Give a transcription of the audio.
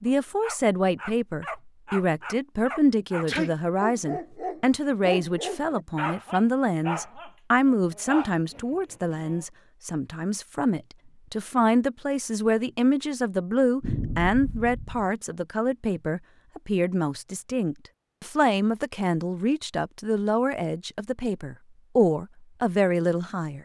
The aforesaid white paper, erected perpendicular to the horizon and to the rays which fell upon it from the lens, I moved sometimes towards the lens, sometimes from it, to find the places where the images of the blue and red parts of the colored paper appeared most distinct. The flame of the candle reached up to the lower edge of the paper, or a very little higher.